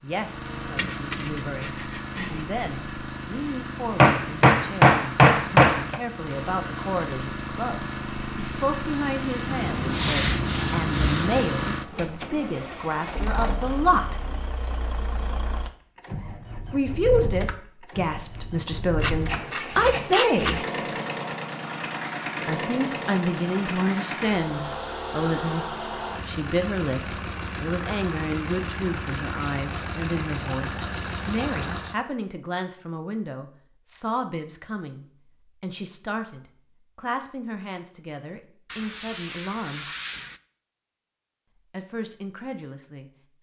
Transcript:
Yes, decided Mr. Newberry. And then, leaning forwards in his chair and looking carefully about the corridors of the club, he spoke behind his hand and said, "And the mayor's the biggest grafter of the lot." "Refused it?" gasped Mr. Spillikins. "I say!" "I think I'm beginning to understand a little." She bit her lip. There was anger and good truth in her eyes and in her voice. Mary, happening to glance from a window, saw Bibbs coming, and she started, clasping her hands together in sudden alarm. At first incredulously,